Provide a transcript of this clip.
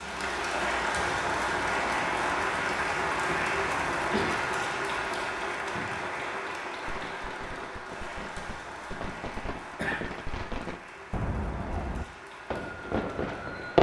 (no speech)